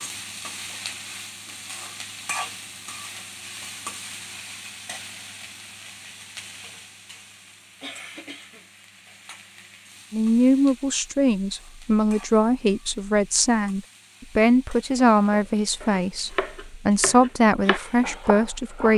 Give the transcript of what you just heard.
Innumerable streams among the dry heaps of red sand. Ben put his arm over his face and sobbed out with a fresh burst of grief.